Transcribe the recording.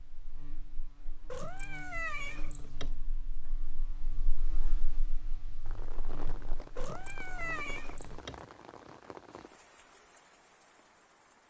(no speech)